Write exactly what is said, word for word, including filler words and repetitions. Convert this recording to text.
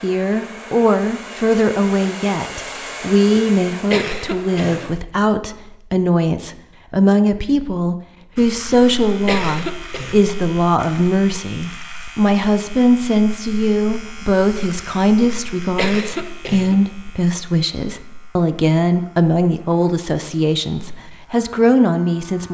here or further away yet, we may hope to live without annoyance among a people whose social law is the law of mercy. My husband sends to you both his kindest regards and best wishes. Again, among the old associations, has grown on me since